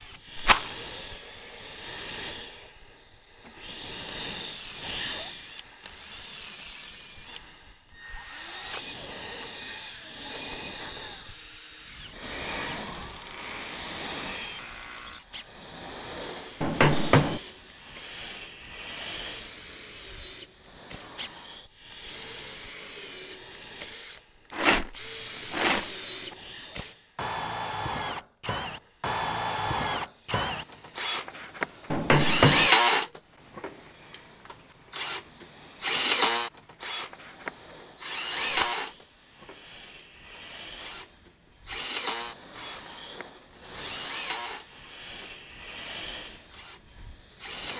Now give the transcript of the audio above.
(no speech)